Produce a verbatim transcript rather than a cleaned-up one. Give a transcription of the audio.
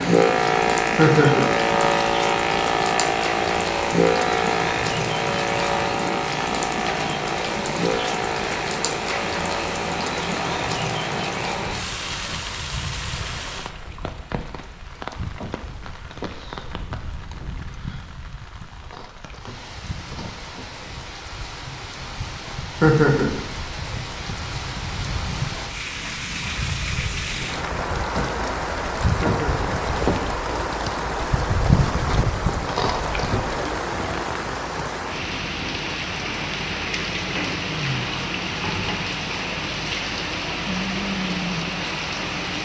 (no speech)